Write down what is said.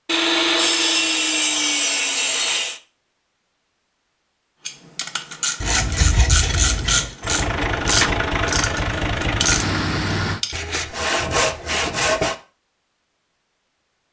(no speech)